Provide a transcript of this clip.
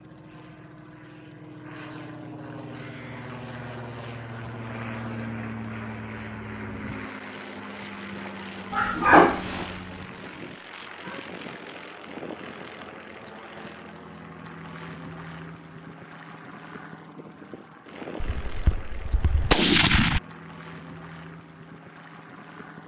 (no speech)